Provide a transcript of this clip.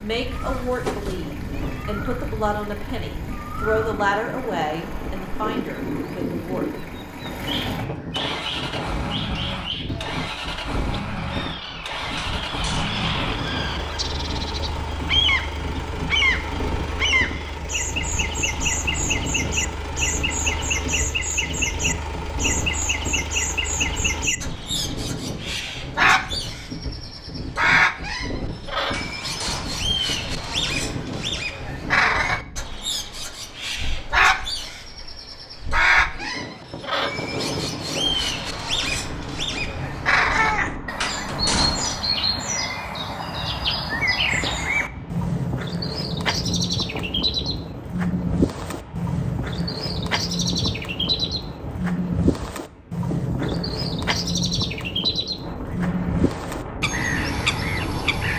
Make a wart bleed, and put the blood on a penny. Throw the latter away, and the finder with the wart.